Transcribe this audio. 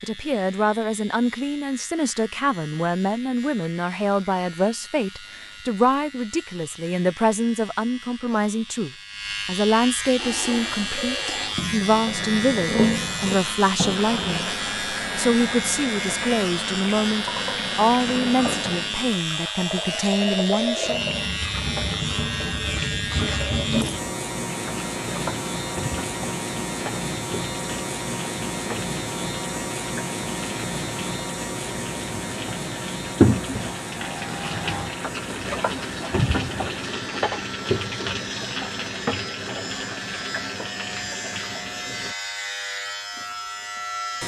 It appeared rather as an unclean and sinister cavern where men and women are hailed by adverse fate to writhe ridiculously in the presence of uncompromising truth, as the landscape is seen complete and vast and vivid under a flash of lightning, so he could see disclosed in a moment all the immensity of pain that can be contained in one shape.